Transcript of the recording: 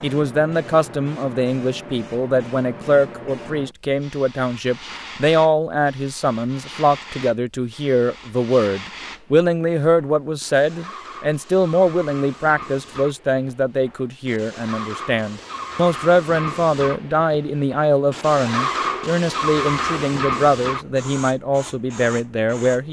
It was then the custom of the English people that when a clerk or priest came to a township, they all, at his summons, flocked together to hear the word, willingly heard what was said, and still more willingly practiced those things that they could hear and understand. Most Reverend Father died in the Isle of Farne, earnestly entreating the brothers that he might also be buried there where he